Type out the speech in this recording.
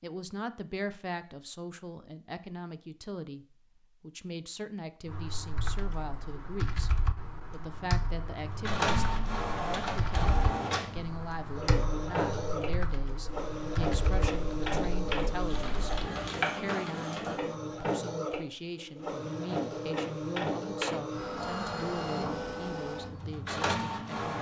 It was not the bare fact of social and economic utility which made certain activities seem servile to the Greeks, but the fact that the activities directly connected with getting a livelihood were not, in their days, the expression of a trained intelligence, but carried on with personal appreciation of the mean patient will of itself tend to do away with the evils of the existing economic